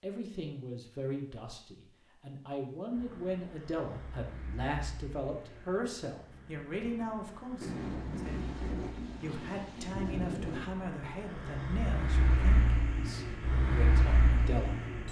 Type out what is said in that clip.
Everything was very dusty, and I wondered when Adela had last developed herself. You're ready now, of course. You've had time enough to hammer the head of that nail, you think? Went on Adela.